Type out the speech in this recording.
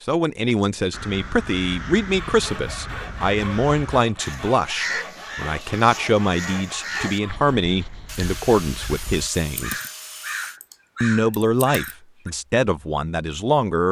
So when anyone says to me, "Prithi, read me Chrysippus," I am more inclined to blush when I cannot show my deeds to be in harmony and accordance with his sayings. Nobler life, instead of one that is longer